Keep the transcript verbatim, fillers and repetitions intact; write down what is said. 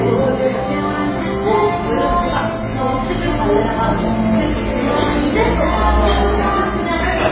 (no speech)